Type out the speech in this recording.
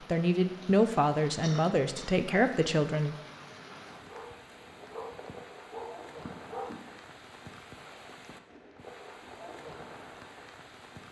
There needed no fathers and mothers to take care of the children.